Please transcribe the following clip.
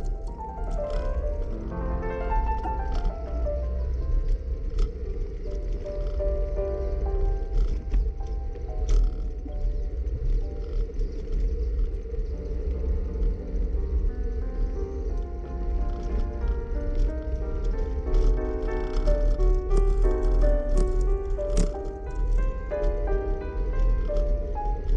(no speech)